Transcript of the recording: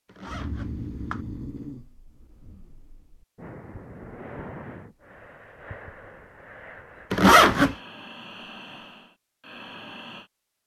(no speech)